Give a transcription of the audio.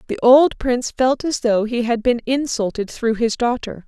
The old prince felt as though he had been insulted through his daughter.